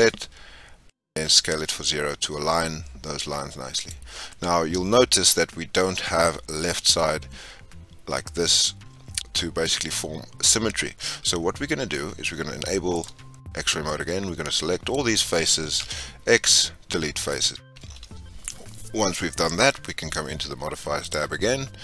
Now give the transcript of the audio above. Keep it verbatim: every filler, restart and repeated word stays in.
it and scale it for zero to align those lines nicely. Now you'll notice that we don't have a left side like this to basically form symmetry. So what we're going to do is we're going to enable X-ray mode again. We're going to select all these faces, X, delete faces. Once we've done that, we can come into the modifiers tab again